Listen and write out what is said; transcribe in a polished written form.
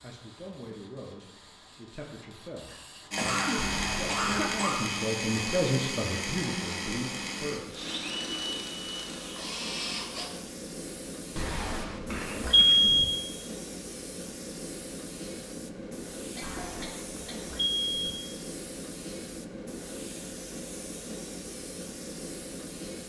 As we dumbwaiter rose, the temperature fell. Himself in the presence of a beautiful blue bird.